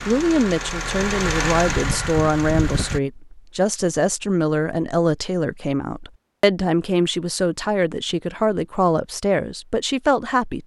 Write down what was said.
William Mitchell turned into a dry goods store on Randall Street, just as Esther Miller and Ella Taylor came out. Bedtime came. She was so tired that she could hardly crawl upstairs, but she felt happy